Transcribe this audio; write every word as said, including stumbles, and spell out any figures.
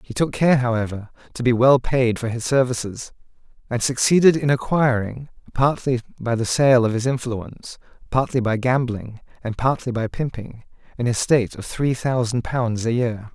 He took care, however, to be well paid for his services, and succeeded in acquiring, partly by the sale of his influence, partly by gambling, and partly by pimping, an estate of three thousand pounds a year.